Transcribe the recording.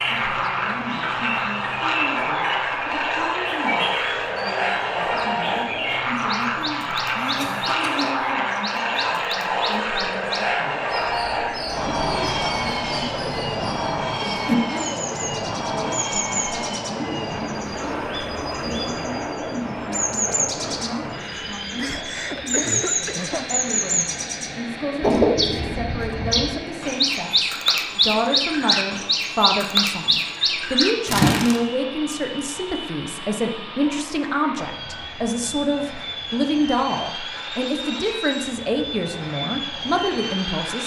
Separate those of the same sex, daughter from mother, father from son. The new child may awaken certain sympathies as an interesting object, as a sort of living doll. And if the difference is 8 years or more, motherly impulses